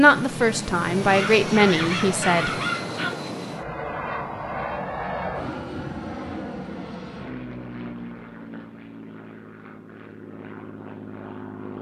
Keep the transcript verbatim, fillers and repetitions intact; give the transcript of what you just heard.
Not the first time, by a great many, he said.